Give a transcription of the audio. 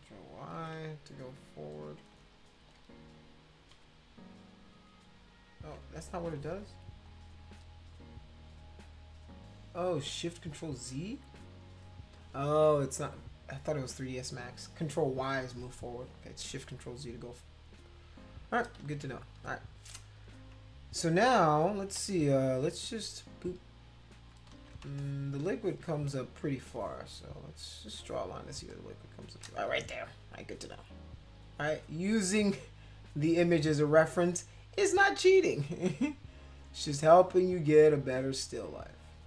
Control Y to go forward. Oh, that's not what it does? Oh, Shift Control Z? Oh, it's not. I thought it was 3ds Max. Control Y is move forward. Okay, it's Shift Control Z to go. Alright, good to know. Alright. So now, let's see. Let's just boop. The liquid comes up pretty far. So let's just draw a line to see where the liquid comes up. Alright, right there. Alright, good to know. Alright, using the image as a reference is not cheating. It's just helping you get a better still life.